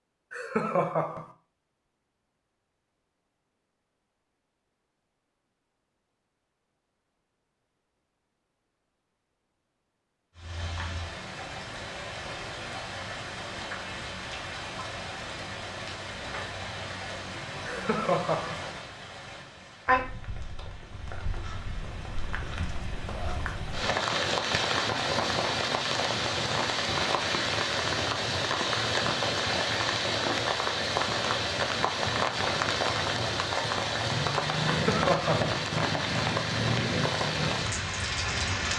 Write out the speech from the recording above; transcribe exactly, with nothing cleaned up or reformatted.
I